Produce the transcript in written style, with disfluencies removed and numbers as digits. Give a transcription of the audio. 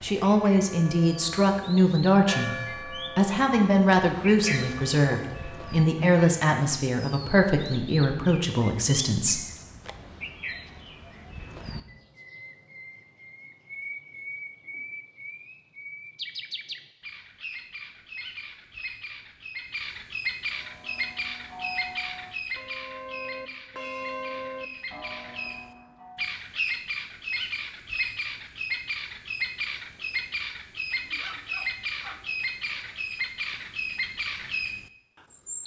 She always indeed struck Newland Archy as having been rather gruesomely preserved in the airless atmosphere of a perfectly irreproachable existence.